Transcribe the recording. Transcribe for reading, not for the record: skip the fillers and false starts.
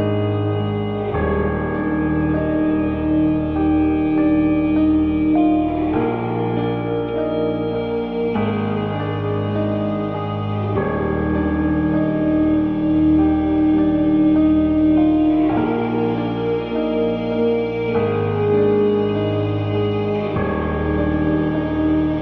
(no speech)